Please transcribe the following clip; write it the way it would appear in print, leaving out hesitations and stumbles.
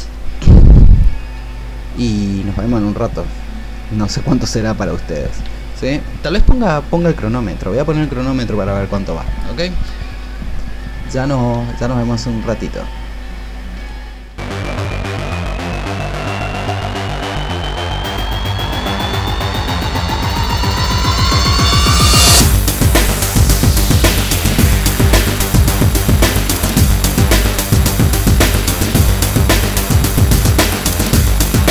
Y nos vemos en un rato. No sé cuánto será para ustedes, ¿sí? Tal vez ponga el cronómetro. Voy a poner el cronómetro para ver cuánto va, ¿ok? Ya nos vemos en un ratito.